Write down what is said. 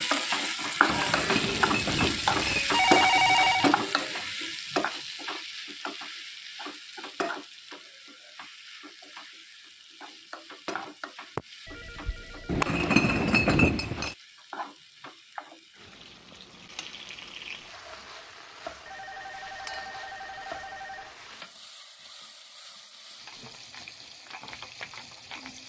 (no speech)